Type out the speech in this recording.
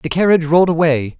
The carriage rolled away,